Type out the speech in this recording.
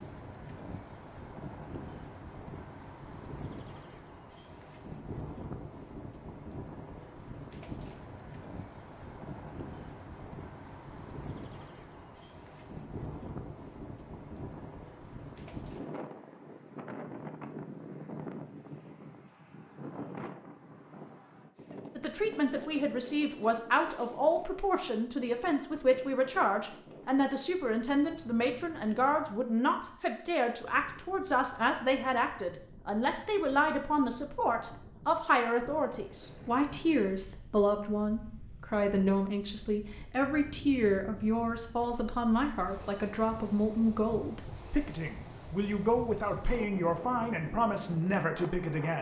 The treatment that we had received was out of all proportion to the offence with which we were charged, and that the superintendent, the matron, and guards would not have dared to act towards us as they had acted, unless they relied upon the support of higher authorities. "Why tears, beloved one?" cried the gnome anxiously. "Every tear of yours falls upon my heart like a drop of molten gold." "Picketing! Will you go without paying your fine and promise never to picket again?"